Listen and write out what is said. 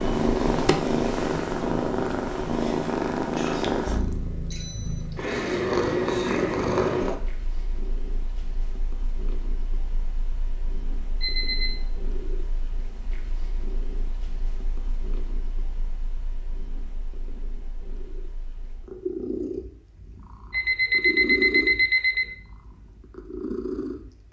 (no speech)